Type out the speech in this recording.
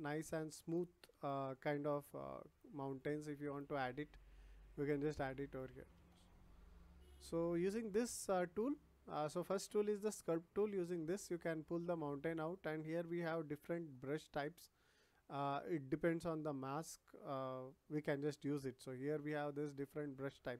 nice and smooth kind of mountains. If you want to add it, you can just add it over here. So using this tool, so first tool is the sculpt tool. Using this you can pull the mountain out, and here we have different brush types. It depends on the mask, we can just use it. So here we have this different brush type.